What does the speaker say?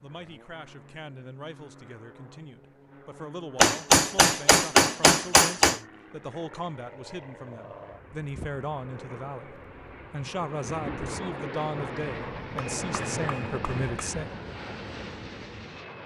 The mighty crash of cannon and rifles together continued, but for a little while, the smoke banked up in front so densely that the whole combat was hidden from them. Then he fared on into the valley, and Shahrazad perceived the dawn of day and ceased saying her permitted say.